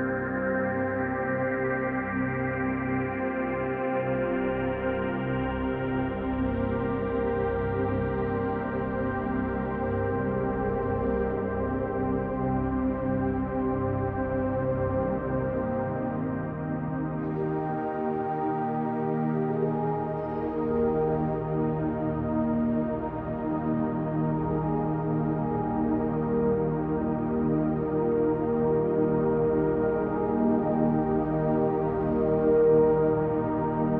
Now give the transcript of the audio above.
(no speech)